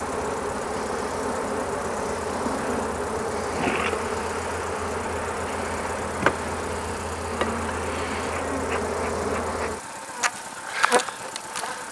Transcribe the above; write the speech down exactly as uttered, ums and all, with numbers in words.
(no speech)